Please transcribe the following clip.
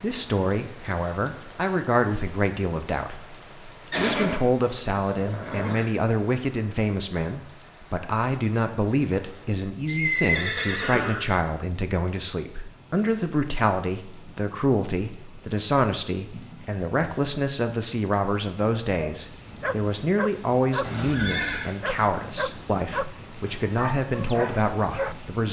This story, however, I regard with a great deal of doubt. It has been told of Saladin and many other wicked and famous men, but I do not believe it is an easy thing to frighten a child into going to sleep. Under the brutality, the cruelty, the dishonesty, and the recklessness of the sea robbers of those days, there was nearly always meanness and cowardice. Life, which could not have been told about Ra, the Brazilian